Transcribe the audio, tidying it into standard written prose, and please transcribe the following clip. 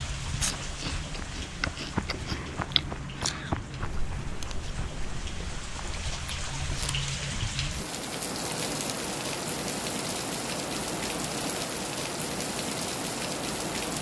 (no speech)